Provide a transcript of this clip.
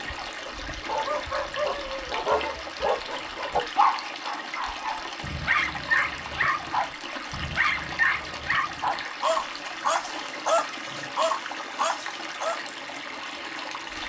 (no speech)